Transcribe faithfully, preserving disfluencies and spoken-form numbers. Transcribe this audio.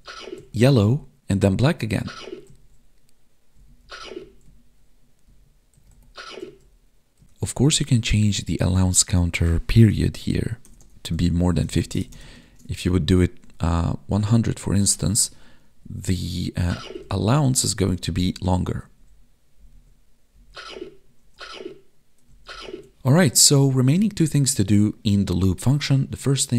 yellow, and then black again. Of course, you can change the allowance counter period here to be more than fifty. If you would do it uh, one hundred, for instance, the uh, allowance is going to be longer. All right, so remaining two things to do in the loop function. The first thing